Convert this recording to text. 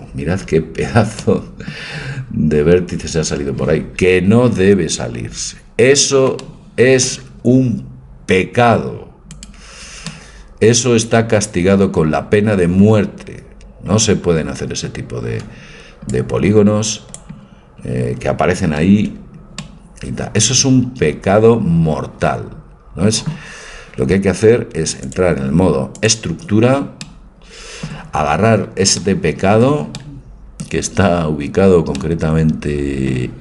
Mirad qué pedazo de vértice se ha salido por ahí, que no debe salirse. Eso es un pecado. Eso está castigado con la pena de muerte. No se pueden hacer ese tipo de polígonos que aparecen ahí. Eso es un pecado mortal, ¿no es? Lo que hay que hacer es entrar en el modo estructura, agarrar este pecado que está ubicado concretamente